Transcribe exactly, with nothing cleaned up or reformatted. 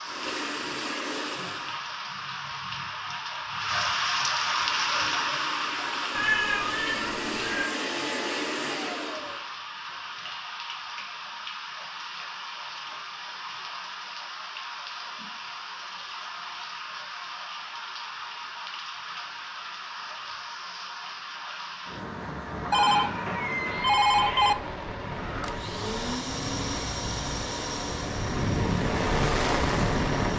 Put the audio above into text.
(no speech)